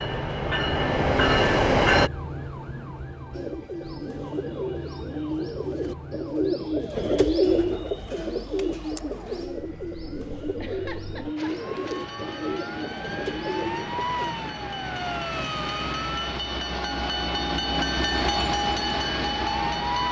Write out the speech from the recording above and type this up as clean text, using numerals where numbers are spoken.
(no speech)